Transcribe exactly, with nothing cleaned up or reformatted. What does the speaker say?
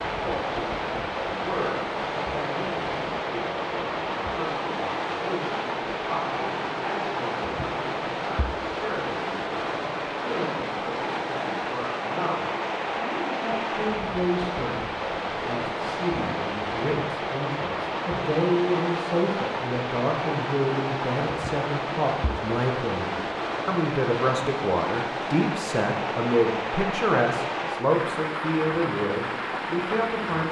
Bit of rustic water, deep set amid picturesque slopes of field and wood, we failed to find